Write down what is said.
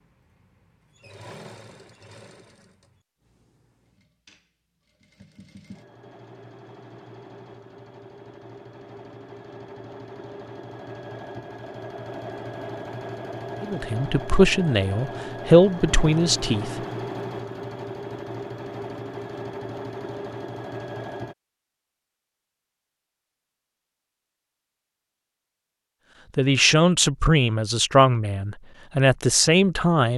Him to push a nail held between his teeth. That he shone supreme as a strong man, and at the same time